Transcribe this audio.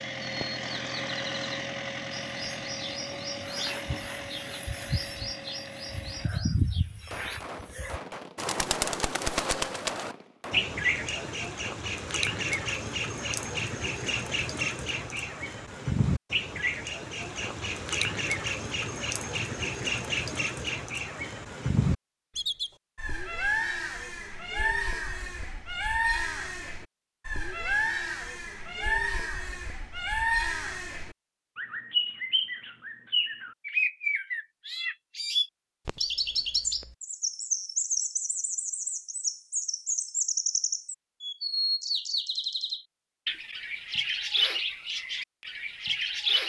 (no speech)